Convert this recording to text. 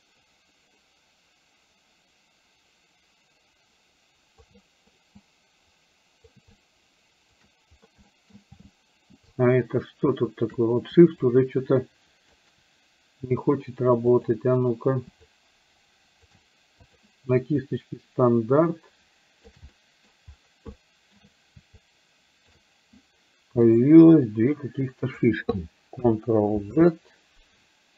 А это что тут такое? Вот Shift уже что-то не хочет работать. А ну-ка. На кисточке стандарт. Появилось две каких-то шишки. Ctrl-Z.